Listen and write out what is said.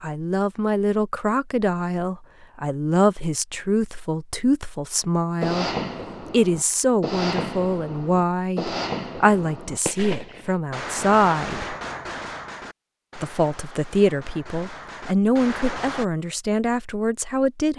I love my little crocodile. I love his truthful, toothful smile. It is so wonderful and wide. I like to see it from outside. The fault of the theater people, and no one could ever understand afterwards how it did